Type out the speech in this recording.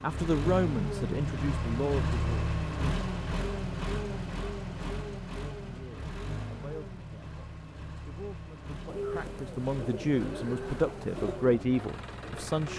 after the Romans had introduced the law of divorce. Divorce was practiced among the Jews and was productive of great evil, of sonship.